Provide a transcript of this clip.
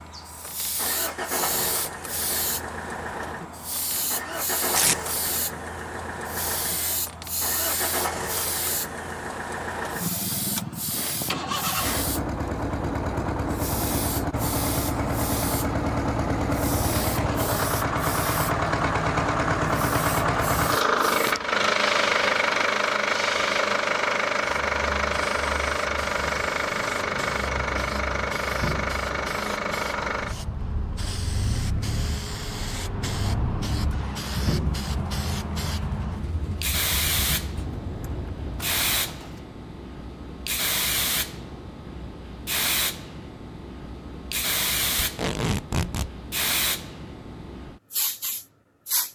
(no speech)